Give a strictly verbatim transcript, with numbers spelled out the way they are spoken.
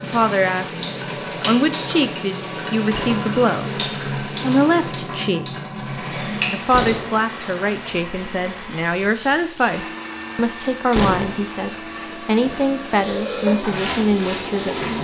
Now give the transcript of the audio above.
Father asked, "On which cheek did you receive the blow?" "On the left cheek." Her father slapped her right cheek and said, "Now you are satisfied." "We must take our line," he said. "Anything's better than the position in which you're living."